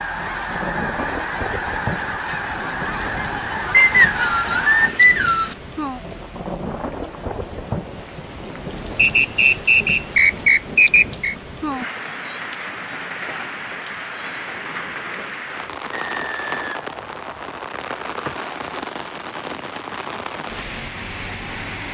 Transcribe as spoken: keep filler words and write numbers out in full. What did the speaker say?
(no speech)